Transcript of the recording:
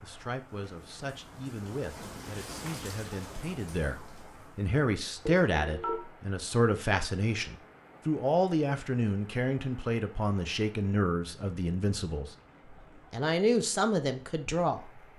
The stripe was of such even width that it seemed to have been painted there, and Harry stared at it in a sort of fascination. Through all the afternoon, Carrington played upon the shaken nerves of the Invincibles. And I knew some of them could draw.